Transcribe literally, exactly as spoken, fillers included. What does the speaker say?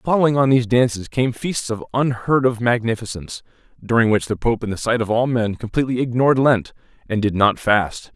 Following on these dances came feasts of unheard-of magnificence, during which the Pope in the sight of all men completely ignored Lent and did not fast.